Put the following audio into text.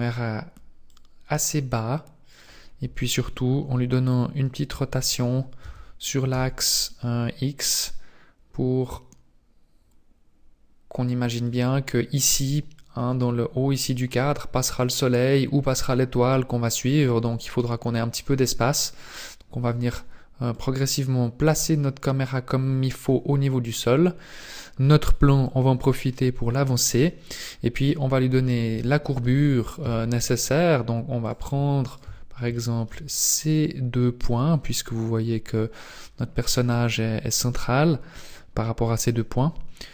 assez bas. Et puis surtout, en lui donnant une petite rotation sur l'axe X pour qu'on imagine bien que ici, dans le haut ici du cadre, passera le soleil ou passera l'étoile qu'on va suivre. Donc il faudra qu'on ait un petit peu d'espace. Donc on va venir progressivement placer notre caméra comme il faut au niveau du sol. Notre plan, on va en profiter pour l'avancer. Et puis on va lui donner la courbure nécessaire. Donc on va prendre par exemple ces 2 points, puisque vous voyez que notre personnage est central par rapport à ces 2 points.